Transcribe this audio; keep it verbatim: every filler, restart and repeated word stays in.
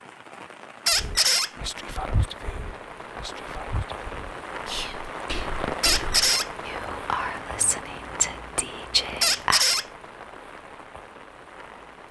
History follows the view. History follows the view. You, you are listening to D J